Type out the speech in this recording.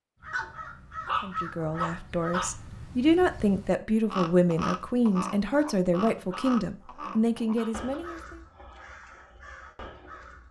Country girl, laughed Doris. You do not think that beautiful women are queens and hearts are their rightful kingdom, and they can get as many as